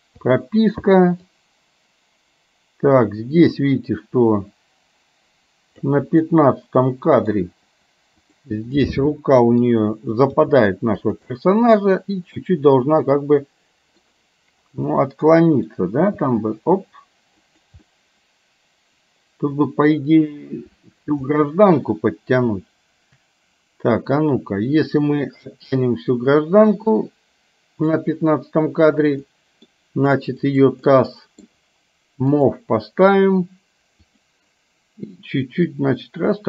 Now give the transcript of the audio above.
прописка. Так, здесь видите, что на 15-м кадре здесь рука у нее западает нашего персонажа и чуть-чуть должна как бы, ну, отклониться, да, там бы, оп. Тут бы, по идее, всю гражданку подтянуть. Так, а ну-ка, если мы оттянем всю гражданку на 15-м кадре, значит, ее таз мов поставим. И чуть-чуть, значит, раз.